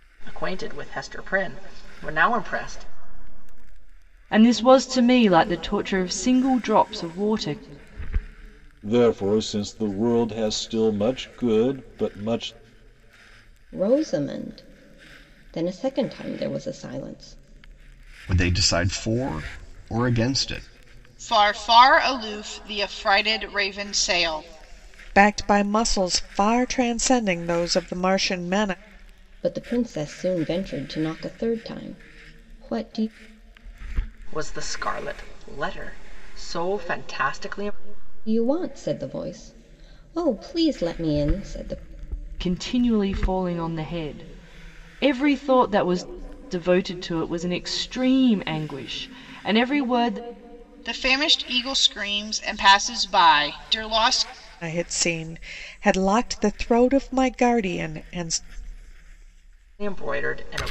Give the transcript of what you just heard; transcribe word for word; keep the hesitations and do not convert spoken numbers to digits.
acquainted with Hester Prynne, were now impressed. And this was to me like the torture of single drops of water. Therefore, since the world has still much good, but much... Rosamond. Then a second time there was a silence. Would they decide for or against it? Far, far aloof the affrighted ravens sail, backed by muscles far transcending those of the Martian men. But the princess soon ventured to knock a third time. What do you... Was the scarlet letter so fantastically... You want, said the voice. Oh, please let me in, said the... Continually falling on the head. Every thought that was devoted to it was an extreme anguish, and every word... The famished eagle screams and passes by, dear lost... I had seen, had locked the throat of my guardian, and... embroidered in a